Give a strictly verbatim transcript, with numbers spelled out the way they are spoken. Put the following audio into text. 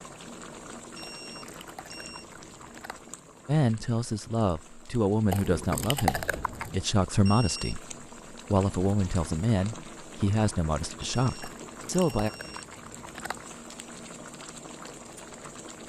Man tells his love to a woman who does not love him. It shocks her modesty. While if a woman tells a man, he has no modesty to shock. So by